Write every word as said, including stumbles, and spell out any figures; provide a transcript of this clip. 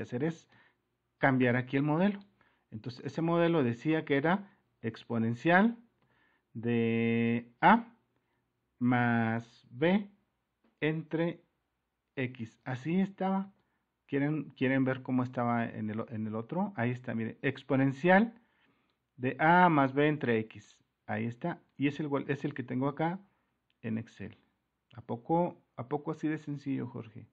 hacer es cambiar aquí el modelo. Entonces ese modelo decía que era exponencial de A más B entre X. Así estaba. ¿Quieren, quieren ver cómo estaba en el, en el otro? Ahí está, miren, exponencial de A más B entre X. Ahí está. Y es el, es el que tengo acá en Excel. ¿A poco, a poco así de sencillo, Jorge?